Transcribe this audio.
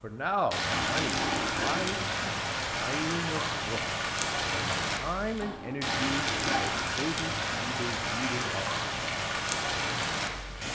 For now, time and energy is eating up.